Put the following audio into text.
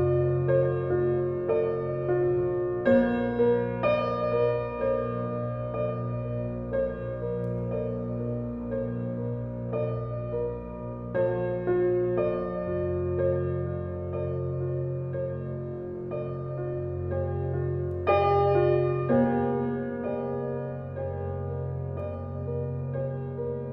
(no speech)